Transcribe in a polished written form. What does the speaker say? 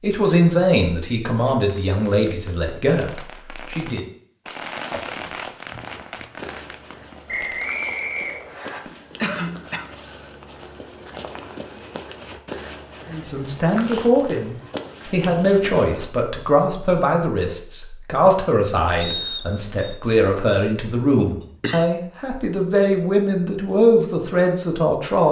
It was in vain that he commanded the young lady to let go. She did. And stand before him. He had no choice but to grasp her by the wrists, cast her aside, and step clear of her into the room. Ay, happy the very women that wove the threads that are trod,